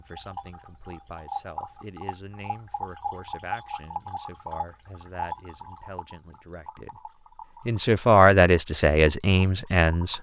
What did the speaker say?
for something complete by itself. It is a name for a course of action insofar as that is intelligently directed. Insofar, that is to say, as aims, ends,